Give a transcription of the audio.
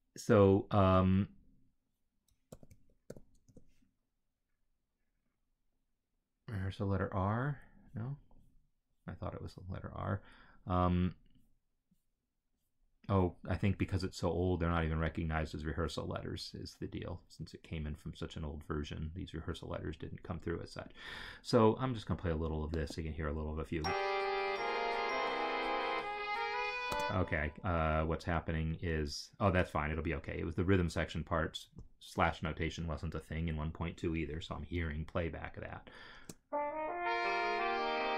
So there's the letter R. No, I thought it was the letter R. Oh, I think because it's so old, they're not even recognized as rehearsal letters is the deal. Since it came in from such an old version, these rehearsal letters didn't come through as such. So I'm just going to play a little of this. You can hear a little of a few. Okay, what's happening is, oh, that's fine. It'll be okay. It was the rhythm section parts. Slash notation wasn't a thing in 1.2 either, so I'm hearing playback of that.